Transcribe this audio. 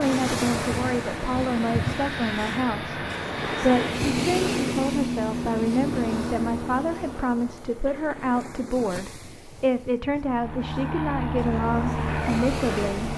Lena began to worry that Paula might suffer in our house, but she soon consoled herself by remembering that my father had promised to put her out to board if it turned out that she could not get along amicably